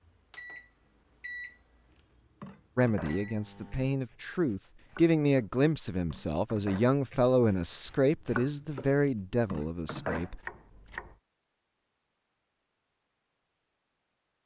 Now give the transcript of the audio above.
remedy against the pain of truth, giving me a glimpse of himself as a young fellow in a scrape that is the very devil of a scrape.